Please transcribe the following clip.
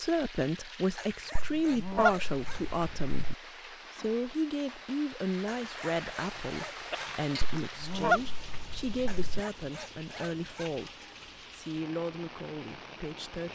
serpent was extremely partial to autumn, so he gave Eve a nice red apple, and in exchange she gave the serpent an early fall. See Lord Macaulay, page 30.